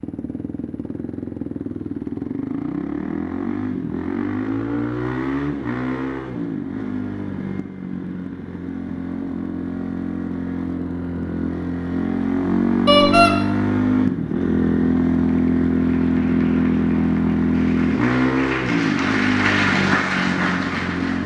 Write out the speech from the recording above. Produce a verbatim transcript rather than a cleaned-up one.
(no speech)